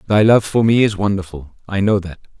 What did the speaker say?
Thy love for me is wonderful, I know that.